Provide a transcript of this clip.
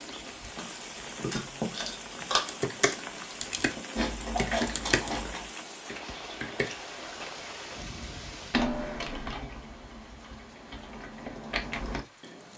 (no speech)